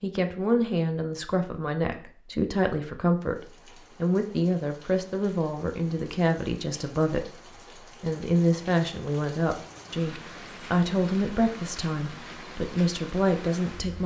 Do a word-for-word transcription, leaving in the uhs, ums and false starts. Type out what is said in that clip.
He kept one hand on the scruff of my neck, too tightly for comfort, and with the other pressed the revolver into the cavity just above it. And in this fashion we went up. Gee, I told him at breakfast time, but Mister Blake doesn't take